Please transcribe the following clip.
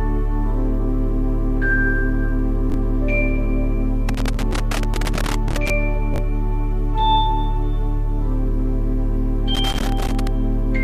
(no speech)